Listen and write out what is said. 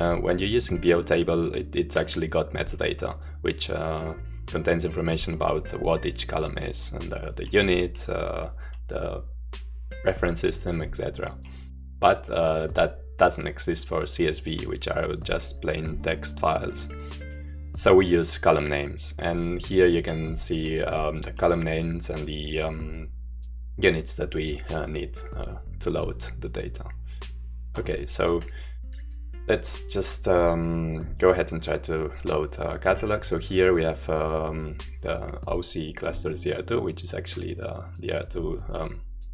When you're using VO table, it's actually got metadata, which contains information about what each column is, and the unit, the reference system, etc. But that doesn't exist for CSV, which are just plain text files. So we use column names, and here you can see the column names and the units that we need to load the data. Okay, so let's just go ahead and try to load a catalog. So here we have the OC cluster ZR2, which is actually the ZR2